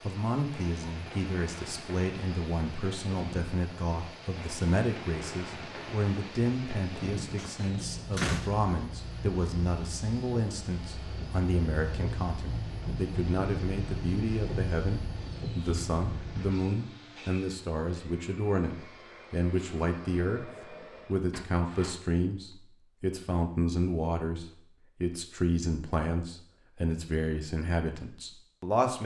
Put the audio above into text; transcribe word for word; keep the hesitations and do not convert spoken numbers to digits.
of monotheism either as displayed in the one personal definite God of the Semitic races, or in the dim pantheistic sense of the Brahmins. There was not a single instance on the American continent. They could not have made the beauty of the heaven, the sun, the moon, and the stars which adorn it, and which light the earth, with its countless streams, its fountains and waters, its trees and plants, and its various inhabitants. Lost